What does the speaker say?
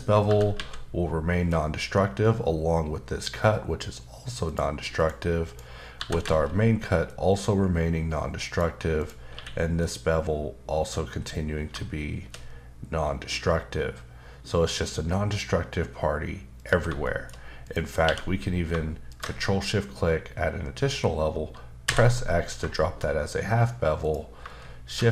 bevel will remain non-destructive along with this cut, which is also non-destructive, with our main cut also remaining non-destructive and this bevel also continuing to be non-destructive. So it's just a non-destructive party everywhere. In fact, we can even Control-Shift-Click at an additional level, press X to drop that as a half bevel,